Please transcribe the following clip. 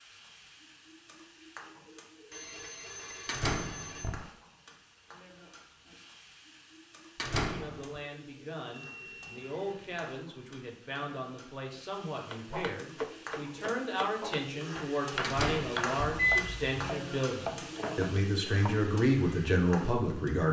Of the land begun, and the old cabins which we had found on the place somewhat repaired, we turned our attention toward providing a large, substantial building. The stranger agreed with the general public regarding